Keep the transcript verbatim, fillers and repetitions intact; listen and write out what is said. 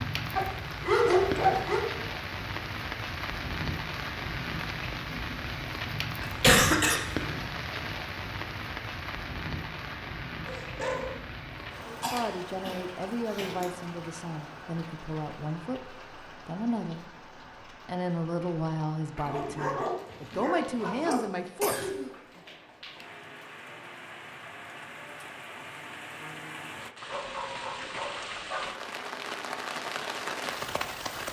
To generate every other vice under the sun. Then he could pull out one foot, then another, and in a little while his body too. Let go my two hands and my foot.